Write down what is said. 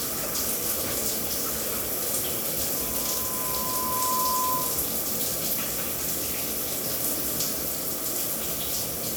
(no speech)